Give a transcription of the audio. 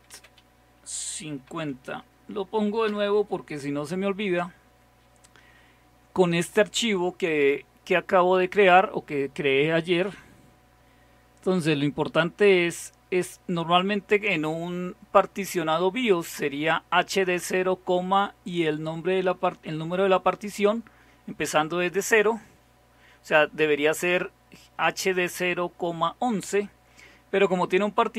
50. Lo pongo de nuevo porque si no se me olvida. Con este archivo que acabo de crear o que creé ayer. Entonces lo importante es normalmente en un particionado BIOS sería HD0, y el número de la partición empezando desde 0. O sea, debería ser HD0,11, pero como tiene un particionado